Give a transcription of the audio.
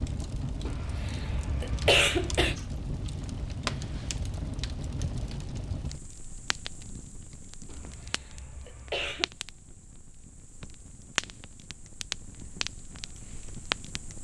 (no speech)